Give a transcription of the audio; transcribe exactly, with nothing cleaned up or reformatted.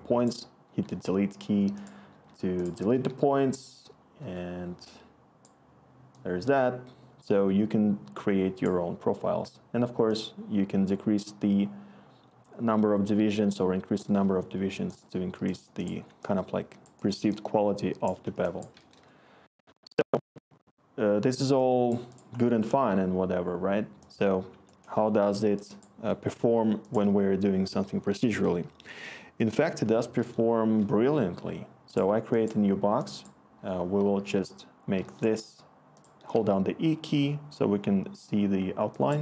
points, hit the delete key to delete the points, and there's that. So you can create your own profiles. And of course, you can decrease the number of divisions or increase the number of divisions to increase the kind of like perceived quality of the bevel. So uh, this is all good and fine and whatever, right? So how does it uh, perform when we're doing something procedurally? In fact, it does perform brilliantly. So I create a new box. Uh, we will just make this, hold down the E key so we can see the outline.